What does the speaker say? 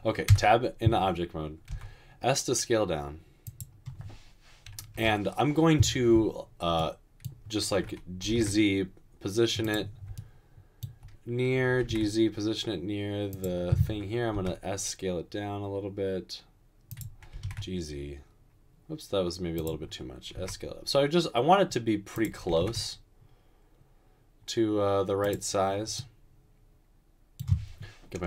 Okay, tab in object mode, S to scale down. And I'm going to just like GZ, position it near GZ, position it near the thing here. I'm going to S scale it down a little bit. GZ. Oops, that was maybe a little bit too much. S scale up. So I want it to be pretty close to the right size.